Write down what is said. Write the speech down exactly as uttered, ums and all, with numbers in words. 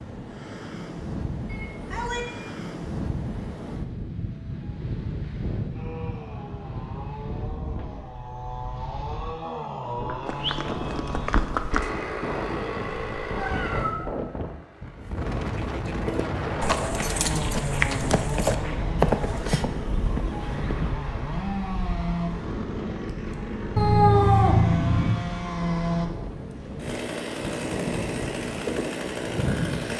(no speech)